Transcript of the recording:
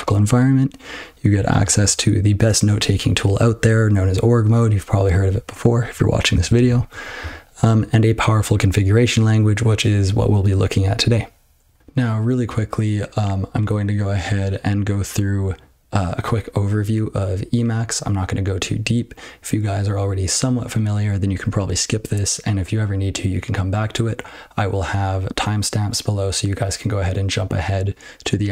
environment. You get access to the best note-taking tool out there, known as org mode. You've probably heard of it before if you're watching this video. And a powerful configuration language, which is what we'll be looking at today. Now, really quickly, I'm going to go ahead and go through a quick overview of Emacs. I'm not going to go too deep. If you guys are already somewhat familiar, then you can probably skip this. And if you ever need to, you can come back to it. I will have timestamps below so you guys can go ahead and jump ahead to the